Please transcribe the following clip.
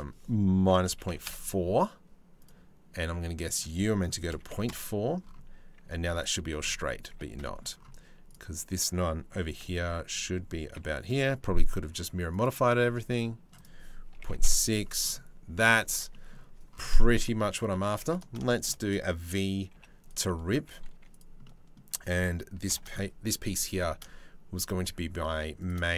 minus 0.4. And I'm going to guess you are meant to go to 0.4. And now that should be all straight, but you're not. Because this one over here should be about here. Probably could have just mirror modified everything. 0.6. That's pretty much what I'm after. Let's do a V to rip. And this piece here was going to be my main